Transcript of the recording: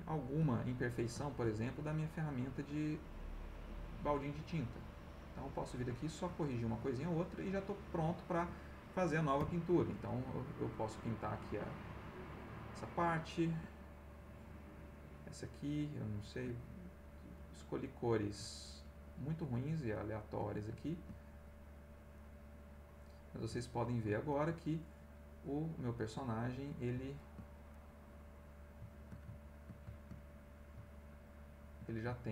alguma imperfeição, por exemplo, da minha ferramenta de baldinho de tinta. Então eu posso vir aqui só corrigir uma coisinha ou outra e já estou pronto para fazer a nova pintura. Então eu posso pintar aqui essa parte, essa aqui, eu não sei, escolhi cores muito ruins e aleatórias aqui. Mas vocês podem ver agora que o meu personagem, ele já tem